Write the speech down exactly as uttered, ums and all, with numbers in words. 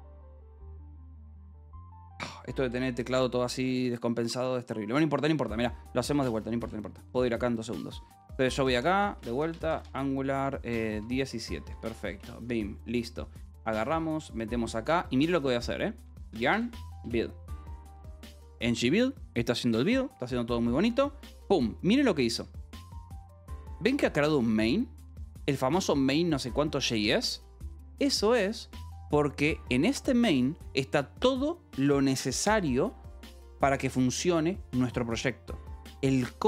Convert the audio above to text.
Esto de tener el teclado todo así descompensado es terrible. Bueno, no importa, no importa. Mira, lo hacemos de vuelta, no importa, no importa. Puedo ir acá en dos segundos. Entonces yo voy acá, de vuelta, Angular eh, diecisiete. Perfecto. Beam, listo. Agarramos, metemos acá. Y mire lo que voy a hacer, ¿eh? Yarn, build. En Gbuild, está haciendo el build, está haciendo todo muy bonito. ¡Pum! Mire lo que hizo. ¿Ven que ha creado un main? El famoso main no sé cuánto J S. Eso es porque en este main está todo lo necesario para que funcione nuestro proyecto. El